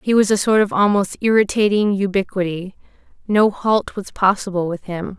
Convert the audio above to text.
He was a sort of almost irritating ubiquity. No halt was possible with him.